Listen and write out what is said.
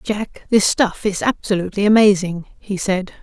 "Jack, this stuff is absolutely amazing," he said.